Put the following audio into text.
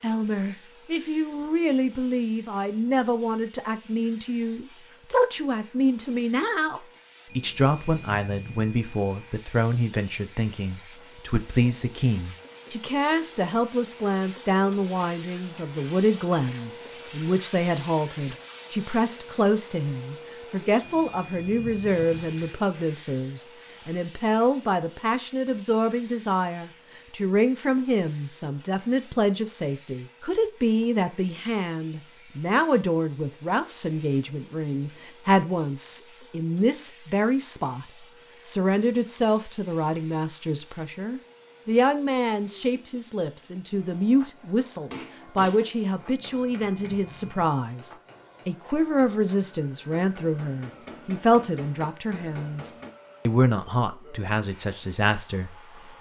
Elmer, if you really believe I never wanted to act mean to you, don't you act mean to me now." Each dropped one eyelid when before the throne he ventured thinking 'twould please the king. She cast a helpless glance down the windings of the wooded glen in which they had halted. She pressed close to him, forgetful of her new reserves and repugnances, and impelled by the passionate absorbing desire to wring from him some definite pledge of safety. Could it be that the hand now adorned with Ralph's engagement ring had once, in this very spot, surrendered itself to the riding master's pressure? The young man shaped his lips into the mute whistle by which he habitually vented his surprise. A quiver of resistance ran through her. He felt it and dropped her hands. They were not hot to hazard such disaster.